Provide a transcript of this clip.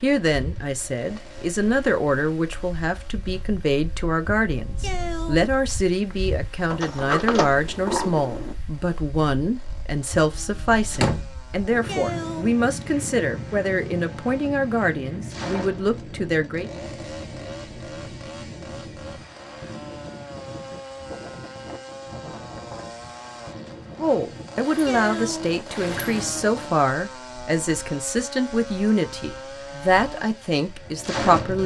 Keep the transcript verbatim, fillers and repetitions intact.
Here then, I said, is another order which will have to be conveyed to our guardians. Let our city be accounted neither large nor small, but one and self-sufficing. And therefore, we must consider whether in appointing our guardians, we would look to their great whole. I would allow the state to increase so far as is consistent with unity. That, I think, is the proper